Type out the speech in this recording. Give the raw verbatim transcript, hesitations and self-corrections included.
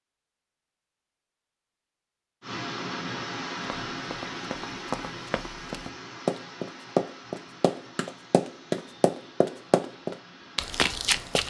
(no speech)